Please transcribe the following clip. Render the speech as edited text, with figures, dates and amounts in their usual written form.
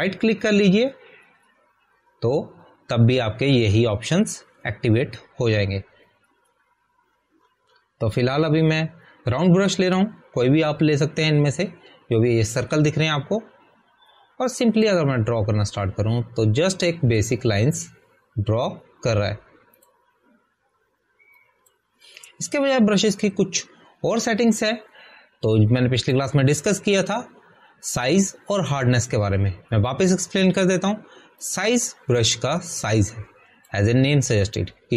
Right click कर लीजिए, तो तब भी आपके यही ऑप्शंस एक्टिवेट हो जाएंगे। तो फिलहाल अभी मैं राउंड ब्रश ले रहा हूँ, कोई भी आप ले सकते हैं इनमें से, जो भी ये सर्कल दिख रहे हैं आपको। और सिंपली अगर मैं ड्रॉ करना स्टार्ट करूँ तो जस्ट एक बेसिक लाइंस ड्रॉ कर रहा है। इसके बजाय ब्रशेस की कुछ और सेटिंग्स है, तो मैंने पिछली क्लास में डिस्कस किया था साइज और हार्डनेस के बारे में। मैं वापस एक्सप्लेन कर देता हूँ। साइज ब्रश का साइज है, एज ए नेम सजेस्टेड,